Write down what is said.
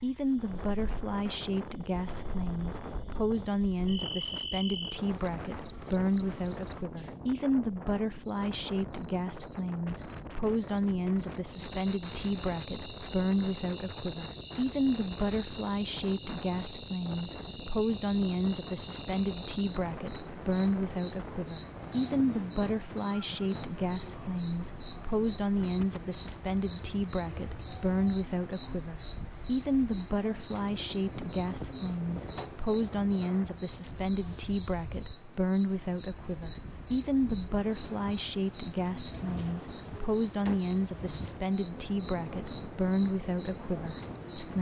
Even the butterfly-shaped gas flames posed on the ends of the suspended T-bracket burned without a quiver. Even the butterfly-shaped gas flames posed on the ends of the suspended T-bracket burned without a quiver. Even the butterfly-shaped gas flames posed on the ends of the suspended T-bracket burned without a quiver. Even the butterfly-shaped gas flames posed on the ends of the suspended T-bracket burned without a quiver. Even the butterfly-shaped gas flames posed on the ends of the suspended T-bracket burned without a quiver. Even the butterfly-shaped gas flames posed on the ends of the suspended T-bracket burned without a quiver.